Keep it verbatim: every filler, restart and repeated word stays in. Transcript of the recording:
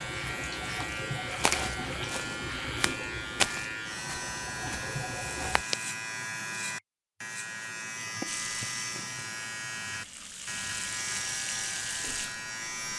(no speech)